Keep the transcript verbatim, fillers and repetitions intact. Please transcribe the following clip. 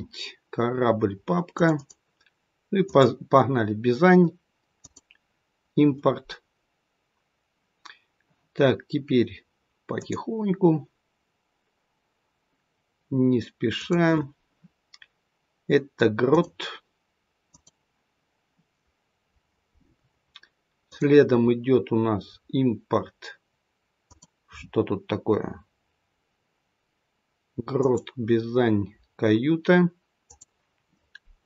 Корабль, папка. И погнали. Бизань. Импорт. Так, теперь потихоньку. Не спеша. Это грот. Следом идет у нас импорт. Что тут такое? Грот, Бизань, каюта.